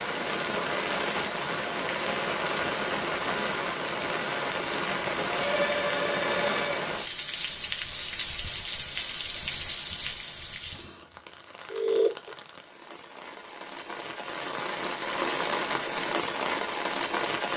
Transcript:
(no speech)